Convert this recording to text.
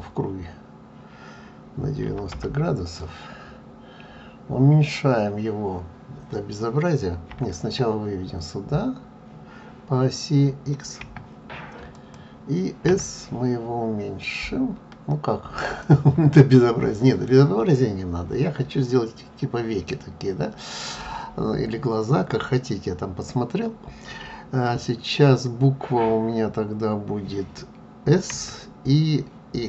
в круге на 90 градусов. Уменьшаем его до безобразия. Нет, сначала выведем сюда по оси X. И S мы его уменьшим. Ну как? До безобразия. Нет, до безобразия не надо. Я хочу сделать типа веки такие, да? Или глаза, как хотите. Я там посмотрел. Сейчас буква у меня тогда будет S и